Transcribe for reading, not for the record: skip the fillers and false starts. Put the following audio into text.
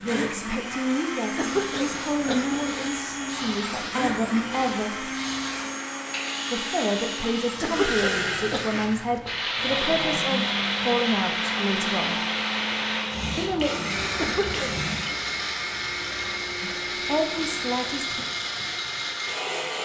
They're expecting me there. He's calling no one in see for ever and ever. The third plays a temporary visit to a man's head for the purpose of falling out later on. In a little... Every slightest...